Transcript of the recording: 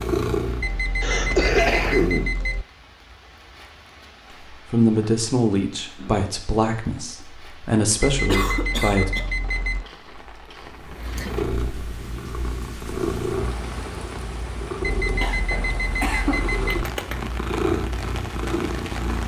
from the medicinal leech by its blackness, and especially by its